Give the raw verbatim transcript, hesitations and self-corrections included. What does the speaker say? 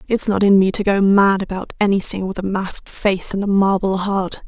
It's not in me to go mad about anything with a masked face and a marble heart.